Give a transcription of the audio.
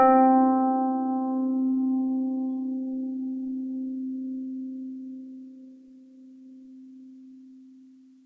(no speech)